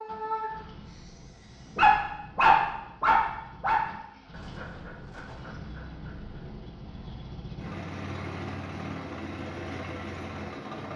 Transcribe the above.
(no speech)